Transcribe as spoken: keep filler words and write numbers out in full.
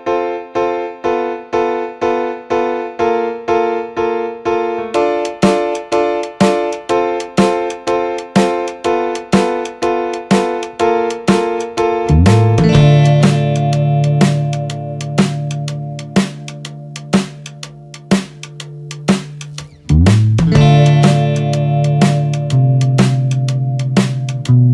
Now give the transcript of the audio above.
(no speech)